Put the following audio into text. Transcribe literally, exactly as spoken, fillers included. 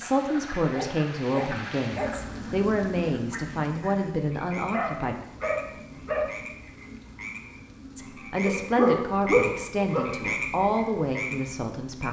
Sultan's porters came to open the gates. They were amazed to find what had been an unoccupied and a splendid carpet extending to it all the way from the Sultan's palace.